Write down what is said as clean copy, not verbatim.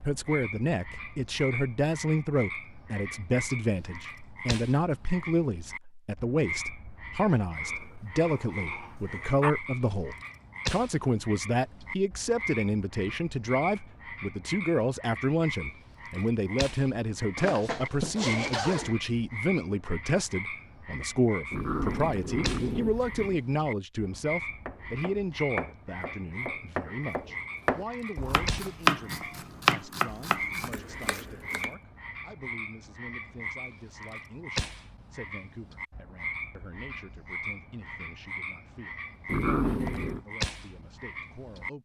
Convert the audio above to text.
Put square at the neck, it showed her dazzling throat at its best advantage, and a knot of pink lilies at the waist, harmonized delicately with the color of the whole. Consequence was that he accepted an invitation to drive with the two girls after luncheon, and when they left him at his hotel, a proceeding against which he vehemently protested on the score of propriety, he reluctantly acknowledged to himself that he had enjoyed the afternoon very much. "Why in the world should it injure me?" asked John, much astonished at the remark. "I believe Mrs. Linnet thinks I dislike Englishmen," said Vancouver at random. Her nature to pretend anything she did not feel. It must be a mistake to quarrel